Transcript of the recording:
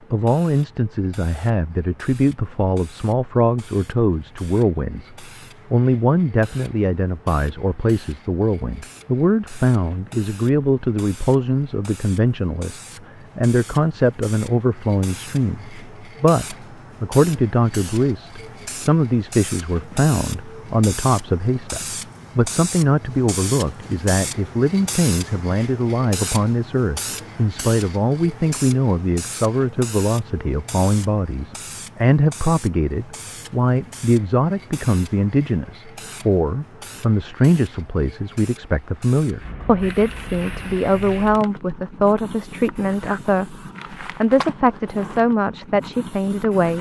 Of all instances I have that attribute the fall of small frogs or toads to whirlwinds, only one definitely identifies or places the whirlwind. The word found is agreeable to the repulsions of the conventionalists and their concept of an overflowing stream. But, according to Dr. Buist, some of these fishes were found on the tops of haystacks. But something not to be overlooked is that if living things have landed alive upon this earth, in spite of all we think we know of the accelerative velocity of falling bodies, and have propagated, why, the exotic becomes the indigenous, or, from the strangest of places, we'd expect the familiar. For he did seem to be overwhelmed with the thought of his treatment of her, and this affected her so much that she fainted away.